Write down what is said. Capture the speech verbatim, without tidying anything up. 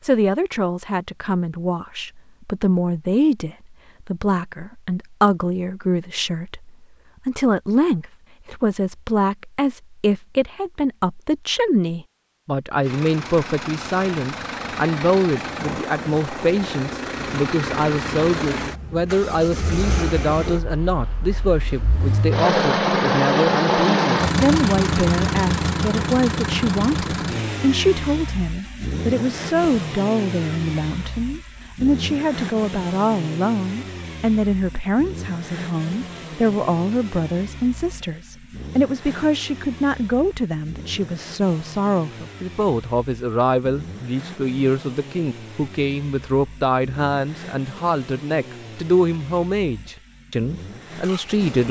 So the other Trolls had to come and wash, but the more they did, the blacker and uglier grew the shirt, until at length it was as black as if it had been up the chimney. But I remained perfectly silent and bore it with the utmost patience, because I was so good. Whether I was pleased with the daughters or not, this worship which they offered was never unpleasing. Then the White Bear asked what it was that she wanted, and she told him that it was so dull there in the mountains, and that she had to go about all alone, and that in her parents' house at home there were all her brothers and sisters, and it was because she could not go to them that she was so sorrowful. The report of his arrival reached the ears of the king, who came with rope-tied hands and haltered neck to do him homage, and was treated